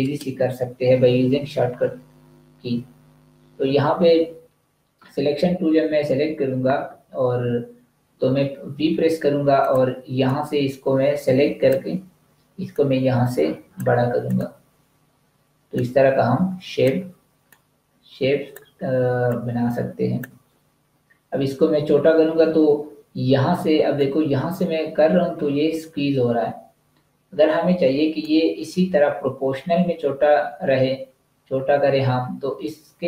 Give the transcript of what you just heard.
Easily कर सकते हैं बाय यूजिंग शॉर्टकट की। तो यहाँ पे सिलेक्शन टूल जब मैं सेलेक्ट करूँगा और तो मैं V प्रेस करूँगा और यहाँ से इसको मैं सेलेक्ट करके इसको मैं यहाँ से बड़ा करूँगा। तो इस तरह का हम शेप बना सकते हैं। अब इसको मैं छोटा करूँगा तो यहाँ से अब देखो यहाँ से मैं कर रहा हूँ तो ये स्क्वीज हो रहा है। अगर हमें चाहिए कि ये इसी तरह प्रोपोर्शनल में छोटा रहे, छोटा करें हम, तो इसके